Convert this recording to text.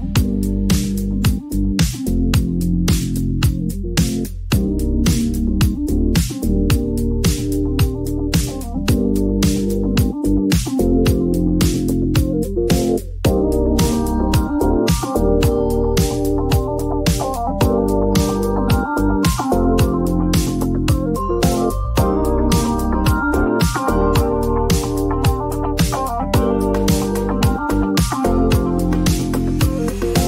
(no speech)